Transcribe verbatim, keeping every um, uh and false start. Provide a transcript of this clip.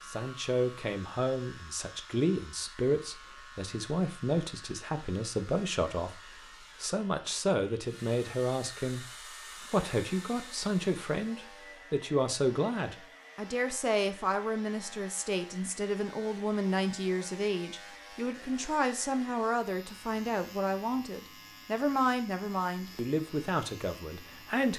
Sancho came home in such glee and spirits that his wife noticed his happiness a bow shot off, so much so that it made her ask him, "What have you got, Sancho friend, that you are so glad?" "I dare say if I were a minister of state instead of an old woman ninety years of age, you would contrive somehow or other to find out what I wanted." "Never mind, never mind. You live without a government, and